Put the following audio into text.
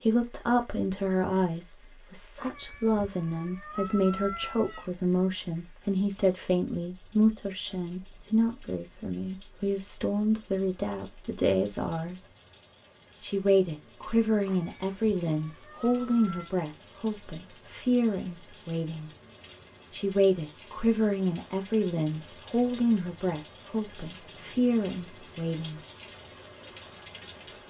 He looked up into her eyes with such love in them as made her choke with emotion, and he said faintly, "Mutter-chen, do not grieve for me. We have stormed the redoubt. The day is ours." She waited, quivering in every limb, holding her breath, hoping, fearing, waiting. She waited, quivering in every limb, holding her breath, hoping, fearing, waiting.